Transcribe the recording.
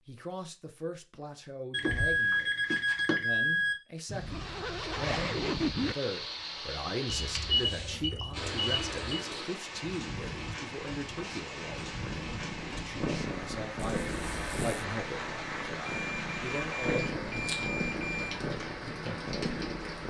He crossed the first plateau diagonally, then a second, then a third. But I insisted that she ought to rest at least 15 days before undertaking the long journey. She made herself idle. I can help it, said I. He then